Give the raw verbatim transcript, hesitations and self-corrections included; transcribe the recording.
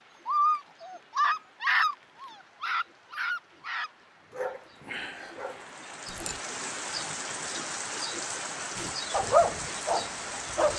Woo!